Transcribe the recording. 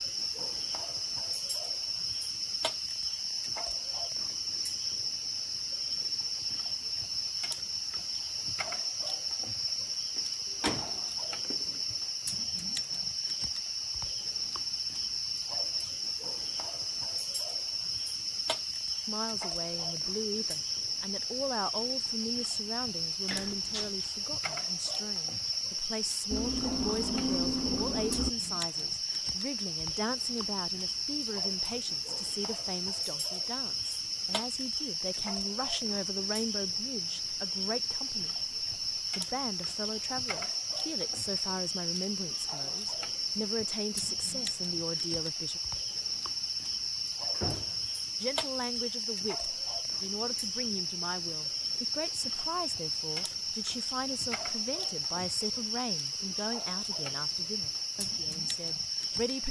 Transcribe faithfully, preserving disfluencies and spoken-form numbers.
Miles away in the blue ether, and that all our old familiar surroundings were momentarily forgotten and strange. The place swarmed with boys and girls of all ages and sizes, wriggling and dancing about in a fever of impatience to see the famous donkey dance. And as he did, there came rushing over the Rainbow Bridge a great company. The band of fellow travellers. Felix, so far as my remembrance goes, never attained to success in the ordeal of Bishop. Gentle language of the whip, in order to bring him to my will. With great surprise, therefore, did she find herself prevented by a settled rain from going out again after dinner. Pinocchio said, "Ready,